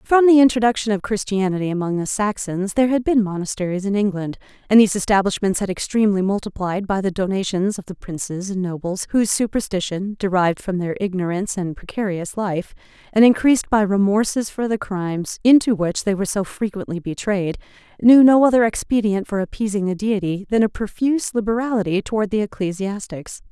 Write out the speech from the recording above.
From the introduction of Christianity among the Saxons, there had been monasteries in England, and these establishments had extremely multiplied by the donations of the princes and nobles, whose superstition, derived from their ignorance and precarious life, and increased by remorses for the crimes into which they were so frequently betrayed, knew no other expedient for appeasing the deity than a profuse liberality toward the ecclesiastics.